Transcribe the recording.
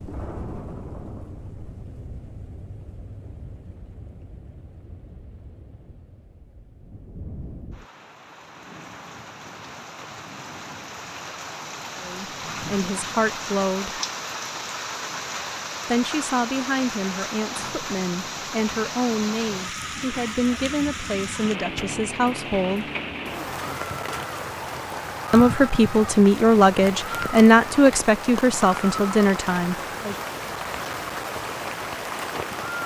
And his heart glowed. Then she saw behind him her aunt's footman and her own maid, who had been given a place in the Duchess's household. Some of her people to meet your luggage, and not to expect you herself until dinner time.